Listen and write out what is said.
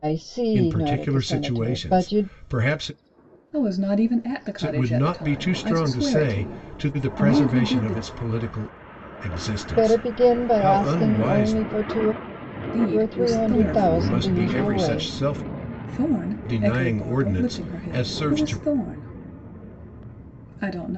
I see. In particular situations, perhaps I was not even at the cottage. It would not be too strong to say to the preservation of its political existence. Better begin by asking only for 200,000 or 300,000. Must be every such self-denying ordinance as serves to. I don't know.